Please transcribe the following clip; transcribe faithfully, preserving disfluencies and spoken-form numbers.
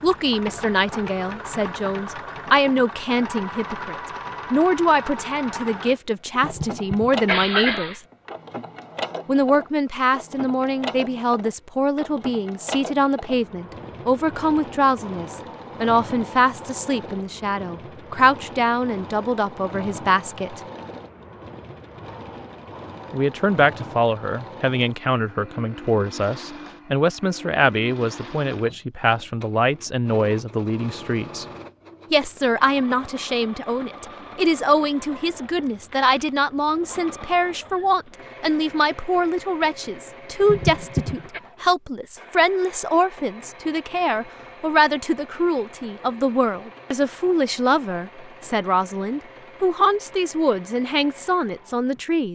"Look ye, Mister Nightingale," said Jones, "I am no canting hypocrite, nor do I pretend to the gift of chastity more than my neighbours." When the workmen passed in the morning, they beheld this poor little being seated on the pavement, overcome with drowsiness, and often fast asleep in the shadow, crouched down and doubled up over his basket. We had turned back to follow her, having encountered her coming towards us, and Westminster Abbey was the point at which he passed from the lights and noise of the leading streets. "Yes, sir, I am not ashamed to own it. It is owing to his goodness that I did not long since perish for want, and leave my poor little wretches, too destitute, helpless, friendless orphans, to the care, or rather to the cruelty, of the world." "There's a foolish lover," said Rosalind, "who haunts these woods and hangs sonnets on the trees.